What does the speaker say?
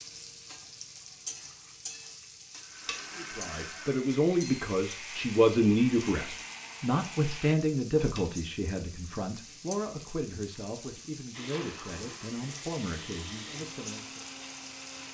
But it was only because she was in need of rest. Notwithstanding the difficulties she had to confront, Laura acquitted herself with even greater credit than on former occasions of a criminal case.